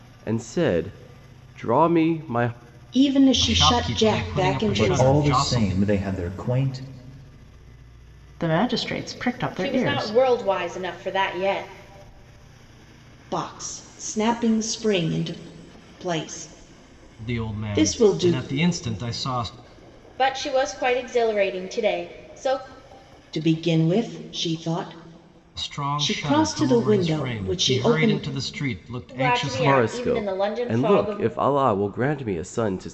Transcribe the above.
and said, "Draw me my..." Even as she shut Jack back into his... But all the same, they had their quaint... The magistrates pricked up their ears. He was not world-wise enough for that yet. Box, snapping the spring into place. The old man. This will do. And at the instant I saw... But she was quite exhilarating today, so... To begin with, she thought. Strong she crossed to the window, which she opened into the street, looked anxious horoscope, and look, if Allah will grant me a son to...